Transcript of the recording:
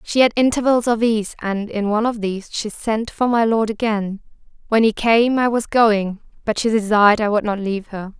She had intervals of ease, and in one of these she sent for my lord again. When he came, I was going, but she desired I would not leave her.